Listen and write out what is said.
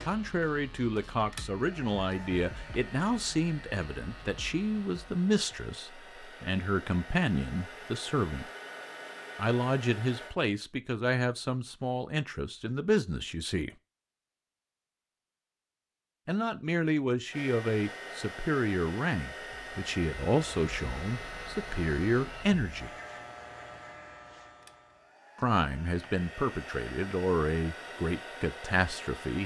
Contrary to Lecoq's original idea, it now seemed evident that she was the mistress and her companion the servant. I lodge at his place because I have some small interest in the business, you see. And not merely was she of a superior rank, but she had also shown superior energy. Crime has been perpetrated, or a great catastrophe